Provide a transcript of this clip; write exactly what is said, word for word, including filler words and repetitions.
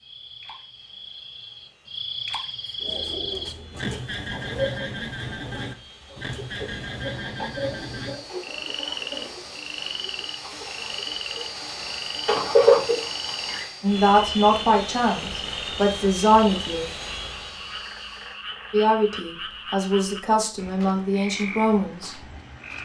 And that's not by chance, but designedly. Reality, as was the custom among the ancient Romans,